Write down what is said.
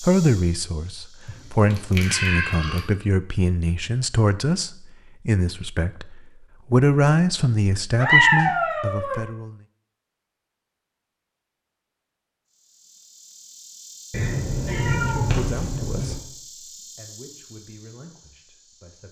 Further resource for influencing the conduct of European nations towards us, in this respect, would arise from the establishment of a federal nation. Put out to us, and which would be relinquished by